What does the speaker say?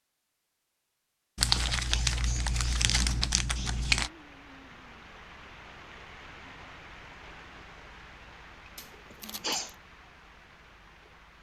(no speech)